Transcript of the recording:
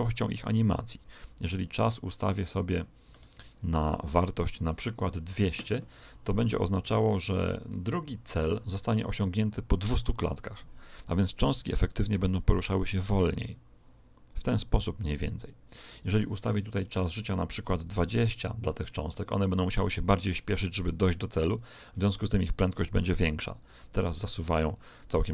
ich animacji. Jeżeli czas ustawię sobie na wartość na przykład 200, to będzie oznaczało, że drugi cel zostanie osiągnięty po 200 klatkach, a więc cząstki efektywnie będą poruszały się wolniej. W ten sposób mniej więcej. Jeżeli ustawię tutaj czas życia na przykład 20 dla tych cząstek, one będą musiały się bardziej śpieszyć, żeby dojść do celu, w związku z tym ich prędkość będzie większa. Teraz zasuwają całkiem